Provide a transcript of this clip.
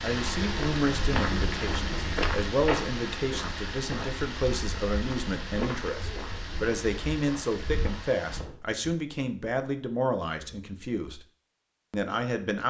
I received numerous dinner invitations, as well as invitations to visit different places of amusement and interest, but as they came in so thick and fast, I soon became badly demoralized and confused. That I had been